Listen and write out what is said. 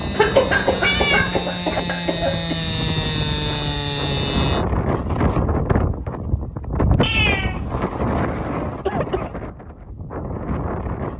(no speech)